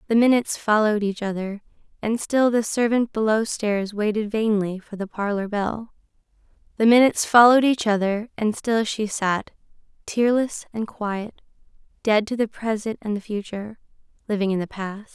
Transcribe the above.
The minutes followed each other, and still the servant below stairs waited vainly for the parlor bell. The minutes followed each other, and still she sat, tearless and quiet, dead to the present and the future, living in the past.